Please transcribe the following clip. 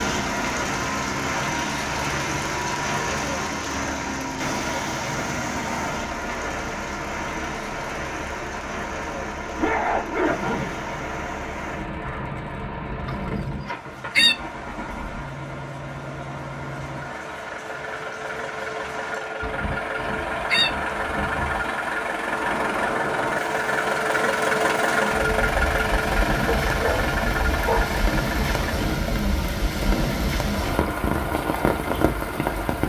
(no speech)